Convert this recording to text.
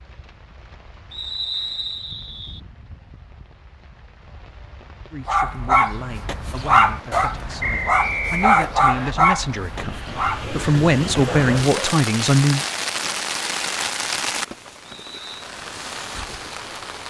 Grief-stricken woman lay, away on her pathetic side. I knew that to mean that a messenger had come, but from whence or bearing what tidings I knew